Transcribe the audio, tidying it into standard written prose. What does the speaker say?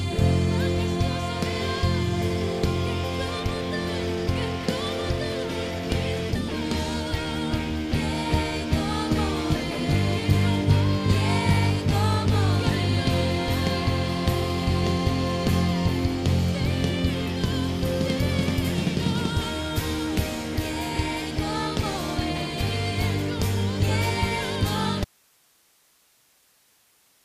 (no speech)